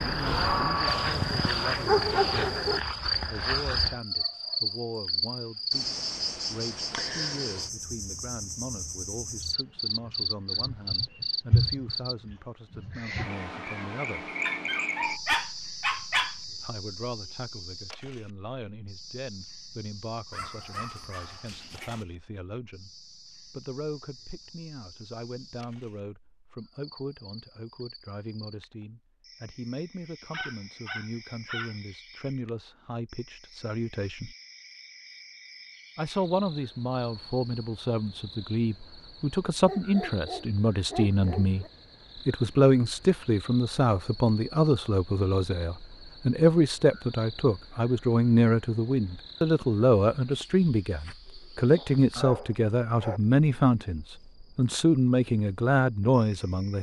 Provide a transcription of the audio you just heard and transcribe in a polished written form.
The war of bandits, the war of wild beasts, raged 2 years between the Grand Monarch with all his troops and marshals on the one hand, and a few thousand Protestant mountaineers upon the other. I would rather tackle the Gaetulian lion in his den than embark on such an enterprise against the family theologian. But the rogue had picked me out as I went down the road from Oakwood on to Oakwood, driving Modestine, and he made me the compliments of the new country in this tremulous, high-pitched salutation. I saw one of these mild, formidable servants of the glebe who took a sudden interest in Modestine and me. It was blowing stiffly from the south upon the other slope of the Lozère, and every step that I took I was drawing nearer to the wind. A little lower, and a stream began, collecting itself together out of many fountains, and soon making a glad noise among the